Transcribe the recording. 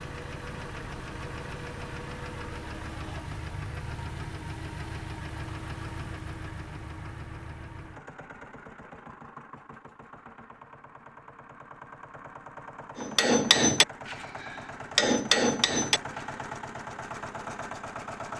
(no speech)